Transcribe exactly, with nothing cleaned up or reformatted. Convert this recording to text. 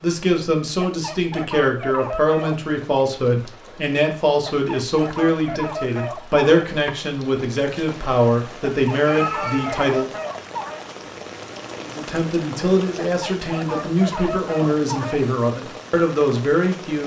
This gives them so distinct a character of parliamentary falsehood, and that falsehood is so clearly dictated by their connection with executive power that they merit the title. Attempted until it is ascertained that the newspaper owner is in favor of it. Part of those very few